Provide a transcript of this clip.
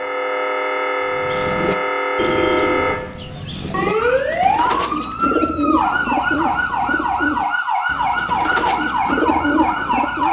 (no speech)